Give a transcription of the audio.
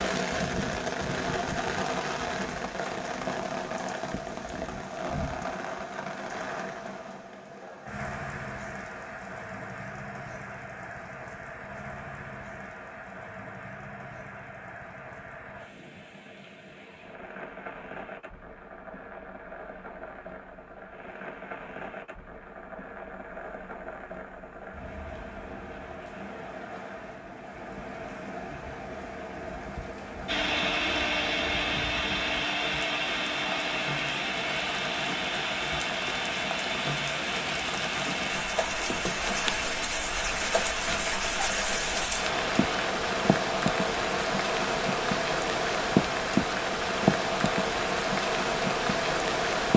(no speech)